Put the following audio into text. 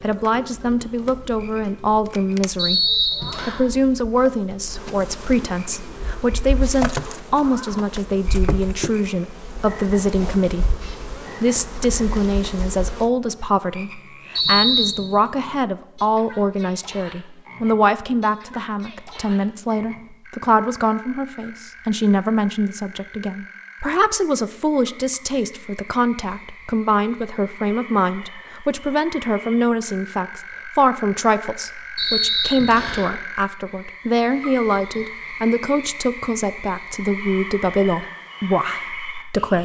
It obliges them to be looked over in all their misery. It presumes a worthiness, or its pretence, which they resent almost as much as they do the intrusion of the visiting committee. This disinclination is as old as poverty, and is the rock ahead of all organized charity. When the wife came back to the hammock 10 minutes later, the cloud was gone from her face, and she never mentioned the subject again. Perhaps it was a foolish distaste for the contact, combined with her frame of mind, which prevented her from noticing facts far from trifles, which came back to her afterward. There he alighted, and the coach took Cosette back to the Rue de Babylone. "Why," declared